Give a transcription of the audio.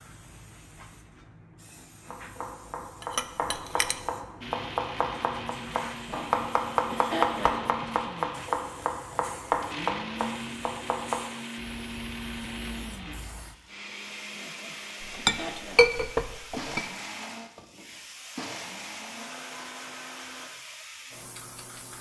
(no speech)